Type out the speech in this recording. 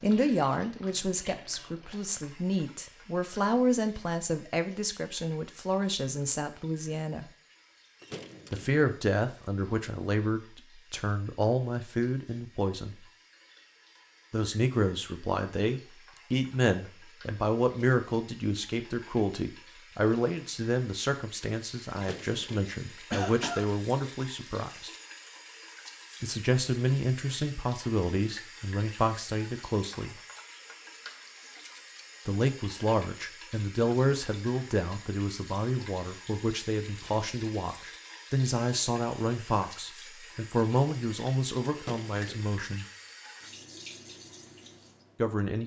In the yard, which was kept scrupulously neat, were flowers and plants of every description which flourishes in South Louisiana. The fear of death under which I labored turned all my food into poison. "Those negroes," replied they, "eat men, and by what miracle did you escape their cruelty?" I related to them the circumstances I have just mentioned, at which they were wonderfully surprised. It suggested many interesting possibilities, and Running Fox studied it closely. The lake was large, and the Delawares had little doubt that it was the body of water for which they had been cautioned to watch. Then his eyes sought out Running Fox, and for a moment he was almost overcome by his emotion. Discovering any